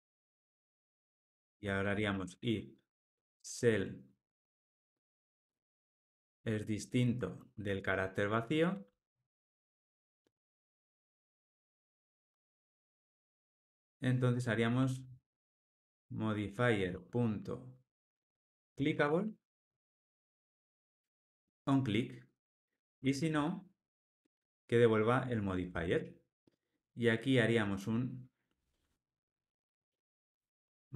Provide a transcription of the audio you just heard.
Y ahora haríamos if cell es distinto del carácter vacío, entonces haríamos modifier.clickable onClick, y si no, que devuelva el modifier. Y aquí haríamos un